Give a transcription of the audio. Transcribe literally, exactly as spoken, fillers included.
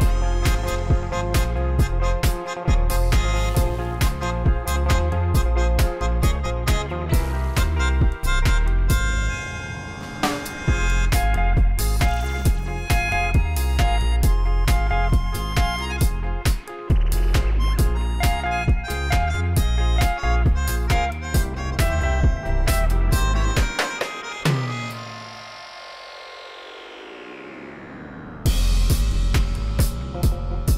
(no speech)